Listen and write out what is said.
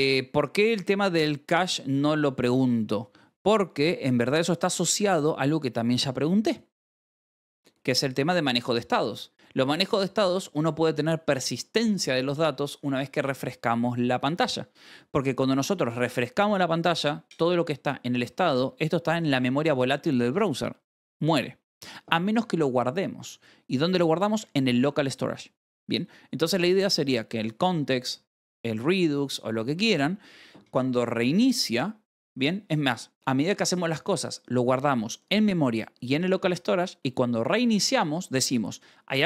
¿Por qué el tema del cash no lo pregunto? Porque en verdad eso está asociado a algo que también ya pregunté, que es el tema de manejo de estados. Los manejos de estados, uno puede tener persistencia de los datos una vez que refrescamos la pantalla. Porque cuando nosotros refrescamos la pantalla, todo lo que está en el estado, esto está en la memoria volátil del browser. Muere. A menos que lo guardemos. ¿Y dónde lo guardamos? En el local storage. Bien, entonces la idea sería que el context, el Redux o lo que quieran, cuando reinicia, bien, es más, a medida que hacemos las cosas, lo guardamos en memoria y en el local storage y cuando reiniciamos decimos, hay